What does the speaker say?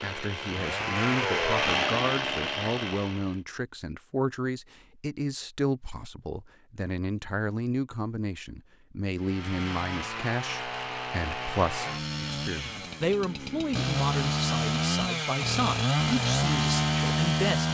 After he has learned the proper guard for all the well-known tricks and forgeries, it is still possible that an entirely new combination may leave him minus cash and plus experience. They are employed in modern society side by side. Each seems essential and best